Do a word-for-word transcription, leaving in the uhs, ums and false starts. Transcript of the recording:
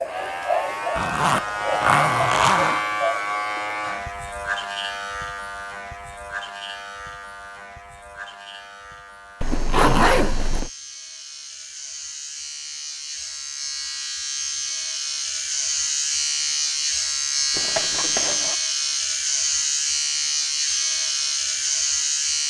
(no speech)